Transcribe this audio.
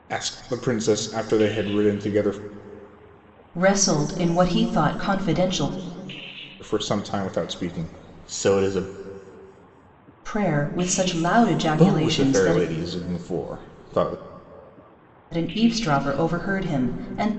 asked the princess after they had ridden together. Wrestled in what he thought confidential. For some time without speaking. So it is a prayer with such loud ejaculations that the fair lady is looking for, thought an eavesdropper overheard him, and